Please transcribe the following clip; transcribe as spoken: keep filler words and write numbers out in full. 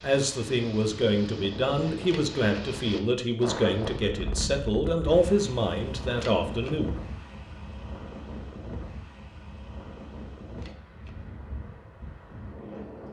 As the thing was going to be done, he was glad to feel that he was going to get it settled and off his mind that afternoon.